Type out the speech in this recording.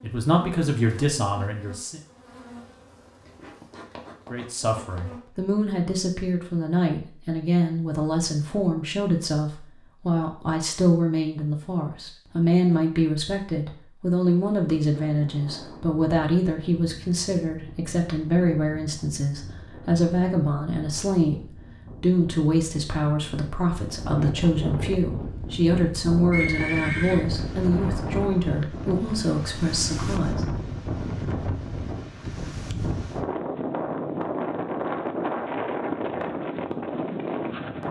It was not because of your dishonor and your sin. Great suffering. The moon had disappeared from the night, and again, with a lessened form, showed itself, while I still remained in the forest. A man might be respected with only one of these advantages, but without either he was considered, except in very rare instances, as a vagabond and a slave, doomed to waste his powers for the profits of the chosen few. She uttered some words in a loud voice, and the youth joined her, who also expressed surprise.